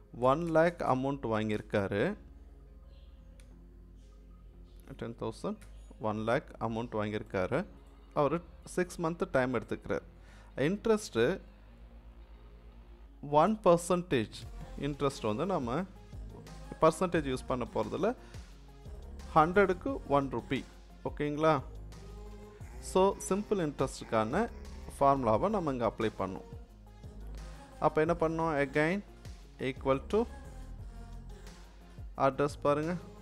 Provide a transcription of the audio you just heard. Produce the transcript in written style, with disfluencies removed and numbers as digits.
1 lakh amount வாங்கியிருக்காரு. 10,000 1 lakh amount வாங்கியிருக்காரு. அவர் 6 month time எடுத்துக்கிறார். Interest 1% interest வந்து நம்ம பர்சன்டேஜ் யூஸ் பண்ண போகிறதுல 100க்கு 1 rupee. ஓகேங்களா? ஸோ சிம்பிள் இன்ட்ரெஸ்ட்டுக்கான ஃபார்முலாவை நம்ம இங்கே அப்ளை பண்ணோம். அப்போ என்ன பண்ணோம்? அகைன் ஈக்குவல் டு அட்ரஸ் பாருங்கள்,